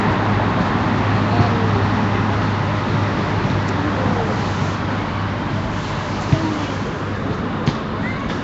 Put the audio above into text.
(no speech)